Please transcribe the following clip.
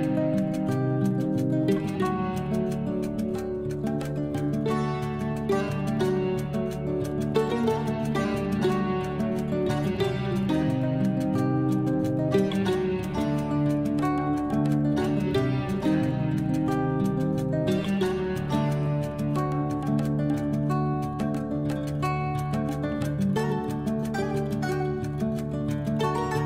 (no speech)